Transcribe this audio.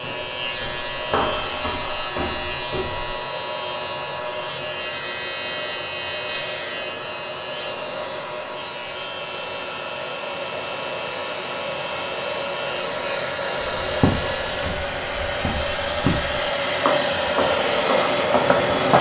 (no speech)